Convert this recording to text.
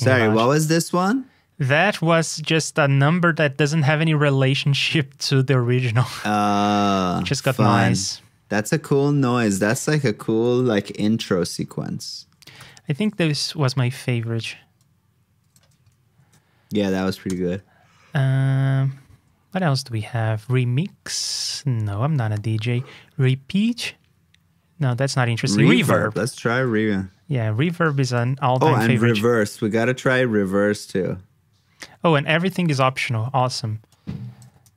Sorry, what was this one? That was just a number that doesn't have any relationship to the original. Just got noise. That's a cool noise. That's like a cool like intro sequence. I think this was my favorite. Yeah, that was pretty good. What else do we have? Remix? No, I'm not a DJ. Repeat? No, that's not interesting. Reverb. Let's try reverb. Yeah, reverb is an all-time favorite. Oh, and reverse. We got to try reverse too. Oh, and everything is optional. Awesome.